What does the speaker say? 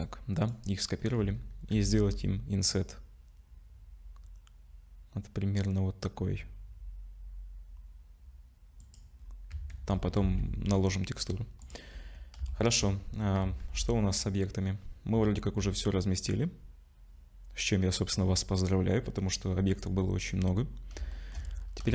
Так, да, их скопировали и сделать им инсет. Вот примерно вот такой. Там потом наложим текстуру. Хорошо, что у нас с объектами? Мы вроде как уже все разместили, с чем я, собственно, вас поздравляю, потому что объектов было очень много.